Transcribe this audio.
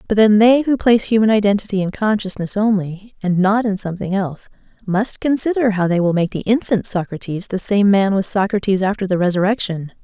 But then they who place human identity in consciousness only, and not in something else, must consider how they will make the infant Socrates the same man with Socrates after the resurrection,